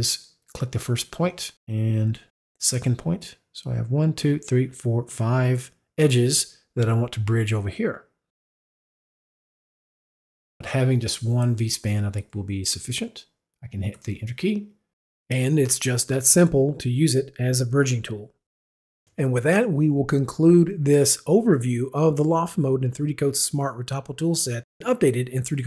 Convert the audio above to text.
Just click the first point and second point. So I have 1, 2, 3, 4, 5 edges that I want to bridge over here. But having just one V-span, I think, will be sufficient. I can hit the Enter key, and it's just that simple to use it as a bridging tool. And with that, we will conclude this overview of the Loft Mode in 3D Code's Smart Retoppler Toolset, updated in 3D